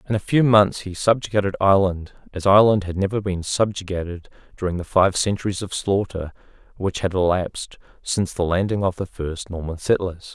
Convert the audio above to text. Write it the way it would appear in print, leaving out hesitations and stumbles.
In a few months he subjugated Ireland, as Ireland had never been subjugated during the 5 centuries of slaughter which had elapsed since the landing of the first Norman settlers.